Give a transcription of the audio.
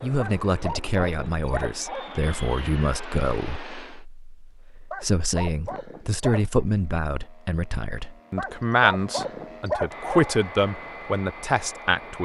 You have neglected to carry out my orders, therefore you must go." So saying, the sturdy footman bowed and retired. And commands, and had quitted them when the test act